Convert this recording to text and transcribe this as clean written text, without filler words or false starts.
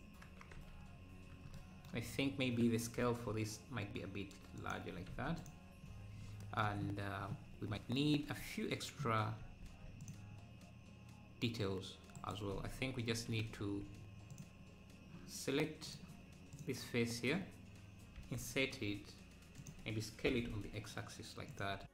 I think maybe the scale for this might be a bit larger like that, and we might need a few extra details as well. I think we just need to select this face here, insert it, maybe scale it on the x-axis like that.